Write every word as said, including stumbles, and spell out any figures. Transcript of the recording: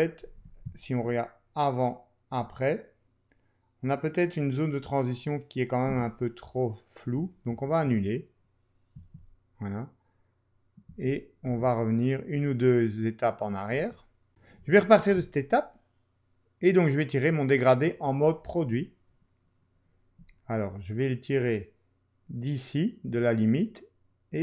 Si on regarde avant, après, on a peut-être une zone de transition qui est quand même un peu trop floue. Donc on va annuler. Voilà. Et on va revenir une ou deux étapes en arrière. Je vais repartir de cette étape. Et donc je vais tirer mon dégradé en mode produit. Alors je vais le tirer d'ici, de la limite.